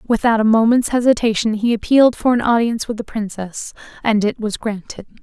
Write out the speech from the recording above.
Without a moment's hesitation, he appealed for an audience with the princess, and it was granted.